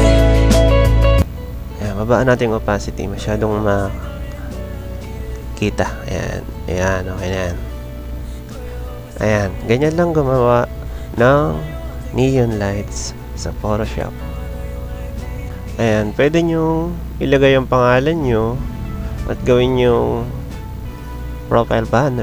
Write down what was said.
Ayan, babaan natin yung opacity. Masyadong makita. Ayan. Ayan, okay na yan. Ayan, ganyan lang gumawa ng neon lights sa Photoshop. Ayan, pwede nyo ilagay yung pangalan nyo at gawin yung profile banner.